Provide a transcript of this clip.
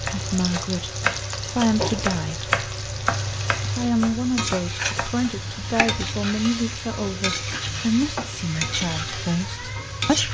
as Margaret, if I am to die, if I am one of those appointed to die before many weeks are over, I must see my child first.